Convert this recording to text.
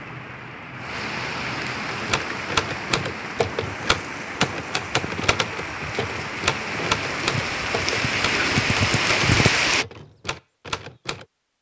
(no speech)